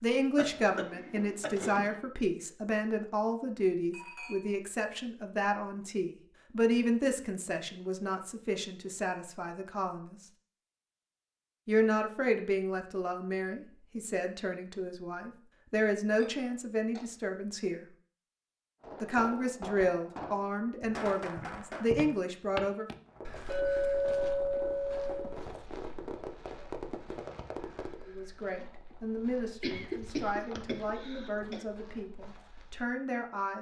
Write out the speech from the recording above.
The English government, in its desire for peace, abandoned all the duties with the exception of that on tea, but even this concession was not sufficient to satisfy the colonists. "You're not afraid of being left alone, Mary?" he said, turning to his wife. "There is no chance of any disturbance here." The Congress drilled, armed, and organized. The English brought over was great, and the ministry, in striving to lighten the burdens of the people, turned their eyes